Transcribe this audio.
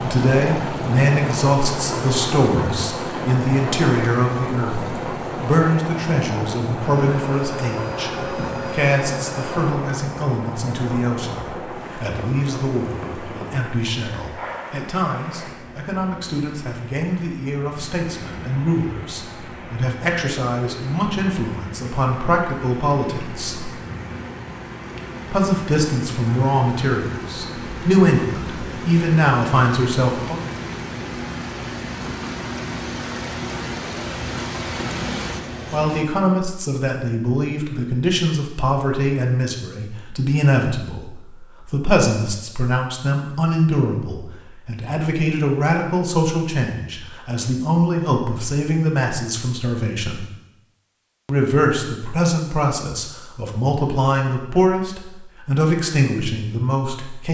Today, man exhausts the stores in the interior of the earth, burns the treasures of the permanent for its age, casts the fertilizing elements into the ocean, and leaves the world an empty shell. At times, economic students have gained the ear of statesmen and rulers, and have exercised much influence upon practical politics. Because of distance from raw materials, New England even now finds herself while the economists of that day believed the conditions of poverty and misery to be inevitable, the pessimists pronounced them unendurable, and advocated a radical social change as the only hope of saving the masses from starvation. Reverse the present process of multiplying the poorest and of extinguishing the most